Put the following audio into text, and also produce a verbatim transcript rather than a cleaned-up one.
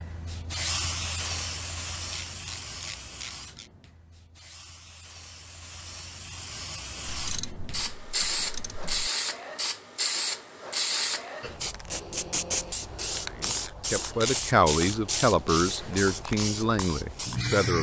kept by the Cowleys of Callipers near King's Langley, Feather